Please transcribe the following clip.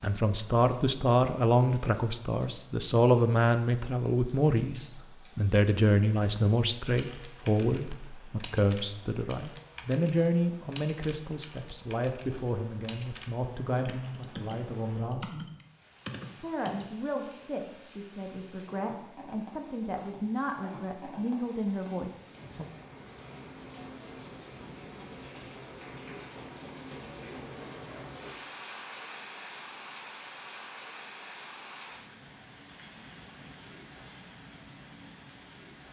And from star to star along the track of stars, the soul of a man may travel with more ease, and there the journey lies no more straight forward, but curves to the right. Then a journey on many crystal steps lieth before him again, with naught to guide him but the light of Omrazu. Sarah is real sick, she said with regret, and something that was not regret mingled in her voice.